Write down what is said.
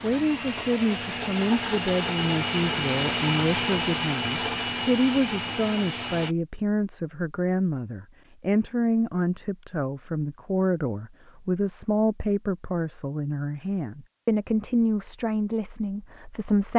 Waiting for Sydney to come into the bedroom as usual and wish her good night, Kitty was astonished by the appearance of her grandmother, entering on tiptoe from the corridor with a small paper parcel in her hand. In a continual strained listening for some